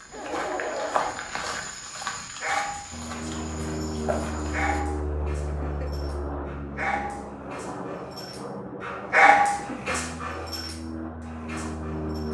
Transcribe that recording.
(no speech)